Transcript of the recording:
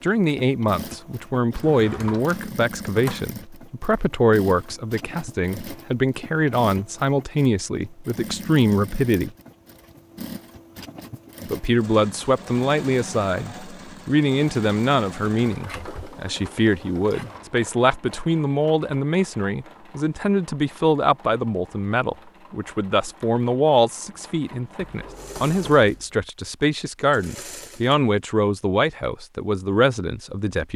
During the 8 months which were employed in the work of excavation, the preparatory works of the casting had been carried on simultaneously with extreme rapidity. But Peter Blood swept them lightly aside, reading into them none of her meaning, as she feared he would. Space left between the mold and the masonry was intended to be filled up by the molten metal, which would thus form the walls 6 feet in thickness. On his right stretched a spacious garden, beyond which rose the White House that was the residence of the deputy